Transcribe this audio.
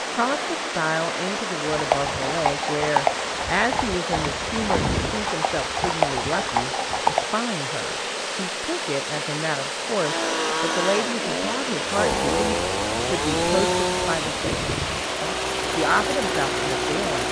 crossed the stile into the wood above the lake, where, as he was in the humor to think himself signally lucky, espying her, he took it as a matter of course that the lady who had his heart believed would be hostess by the city. He offered himself in the door,